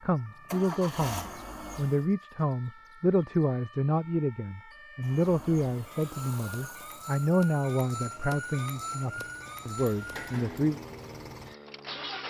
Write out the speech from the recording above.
Come, we will go home. When they reached home, little Two Eyes did not eat again, and little Three Eyes said to the mother, I know now why that proud thing eats nothing. The words and the three